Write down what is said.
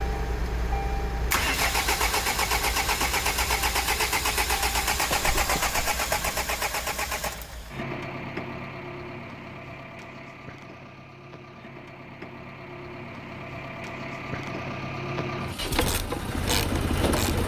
(no speech)